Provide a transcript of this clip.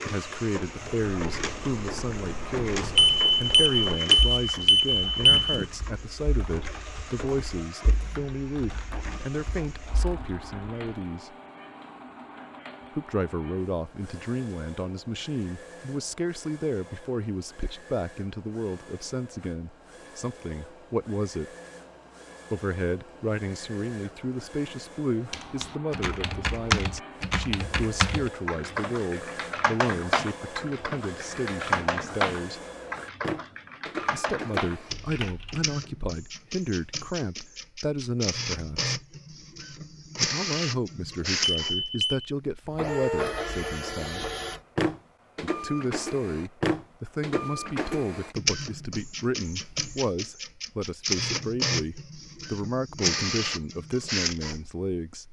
has created the fairies, whom the sunlight kills, and fairyland rises again in our hearts at the sight of it, the voices of the filmy roof, and their faint, soul-piercing melodies. Hoopdriver rode off into dreamland on his machine, and was scarcely there before he was pitched back into the world of sense again. Something. What was it? Overhead, riding serenely through the spacious blue, is the mother of the silence, she who has spiritualized the world, alone save for two attendant steady shining stars. A stepmother, idle, unoccupied, hindered, cramped, that is enough, perhaps. All I hope, Mr. Hoopdriver, is that you'll get fine weather, said Miss Todd. To this story, the thing that must be told if the book is to be written was, let us face it bravely, the remarkable condition of this young man's legs.